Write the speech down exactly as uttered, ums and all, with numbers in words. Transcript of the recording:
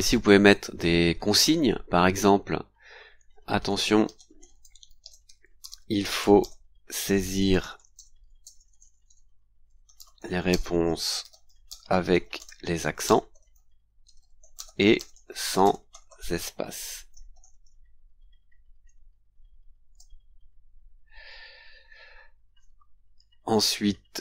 Ici vous pouvez mettre des consignes, par exemple, attention, il faut saisir les réponses avec les accents et sans espace. Ensuite,